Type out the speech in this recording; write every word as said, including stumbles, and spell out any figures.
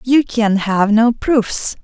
You can have no proofs.